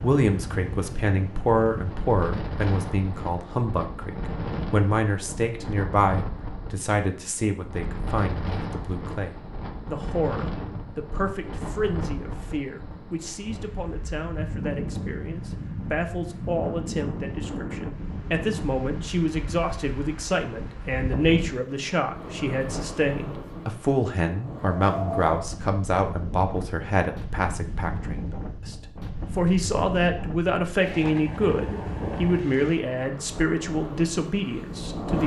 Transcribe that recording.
Williams Creek was panning poorer and poorer and was being called Humbug Creek, when miners staked nearby decided to see what they could find beneath the blue clay. The horror, the perfect frenzy of fear, which seized upon the town after that experience, baffles all attempt at description. At this moment, she was exhausted with excitement and the nature of the shock she had sustained. A fool hen, or mountain grouse, comes out and bobbles her head at the passing pack train. For he saw that, without effecting any good, he would merely add spiritual disobedience to the